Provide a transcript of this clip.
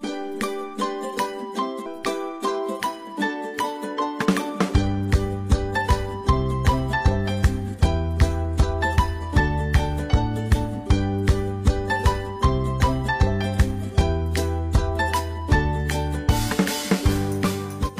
(no speech)